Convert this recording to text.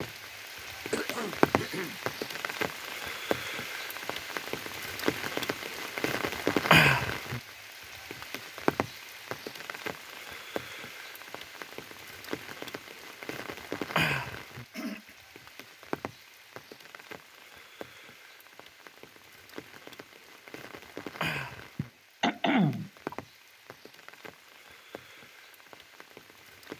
(no speech)